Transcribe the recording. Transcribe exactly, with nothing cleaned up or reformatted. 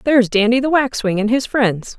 There's Dandy the Waxwing and his friends.